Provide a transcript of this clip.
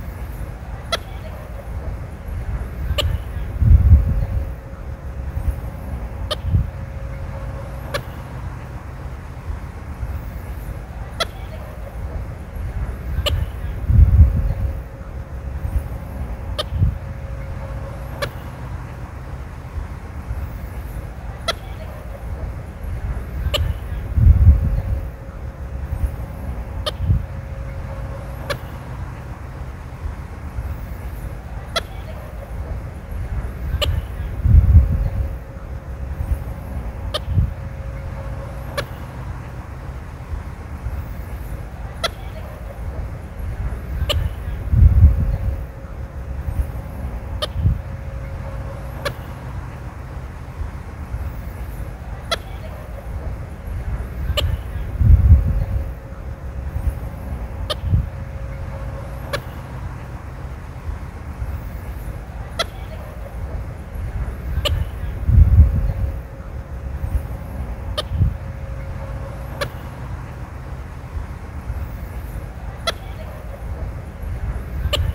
(no speech)